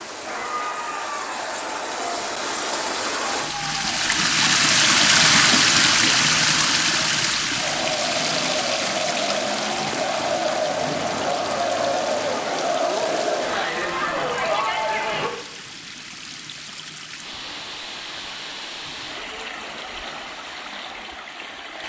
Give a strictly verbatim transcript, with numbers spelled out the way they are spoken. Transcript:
(no speech)